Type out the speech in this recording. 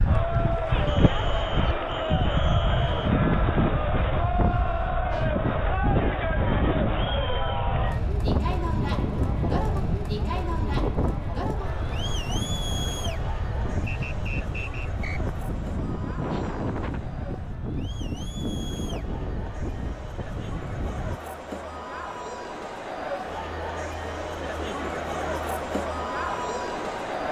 (no speech)